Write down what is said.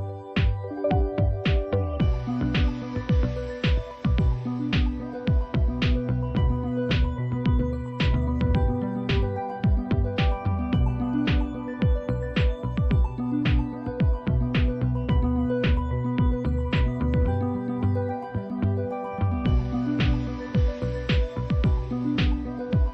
(no speech)